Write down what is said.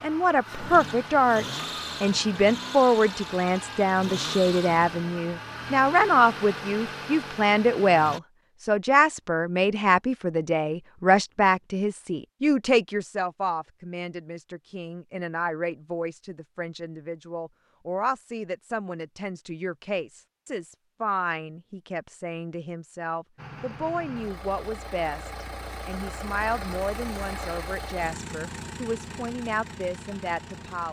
And what a perfect arch! And she bent forward to glance down the shaded avenue. Now run off with you. You've planned it well. So Jasper, made happy for the day, rushed back to his seat. You take yourself off, commanded Mr. King in an irate voice to the French individual, or I'll see that someone attends to your case. This is fine, he kept saying to himself. The boy knew what was best, and he smiled more than once over at Jasper, who was pointing out this and that to Polly.